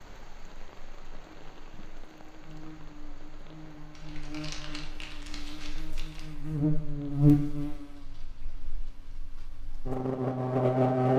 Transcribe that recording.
(no speech)